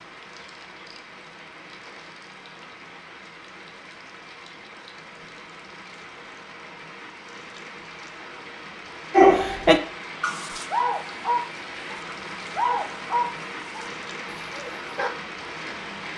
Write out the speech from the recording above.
(no speech)